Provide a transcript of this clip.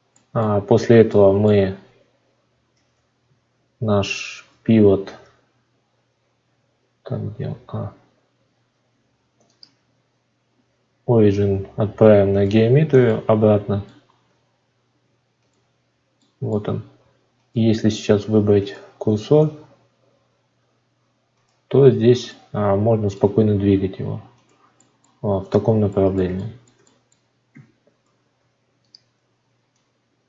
После этого мы наш пивот, origin отправим на геометрию обратно. Вот он. И если сейчас выбрать курсор, то здесь можно спокойно двигать его в таком направлении.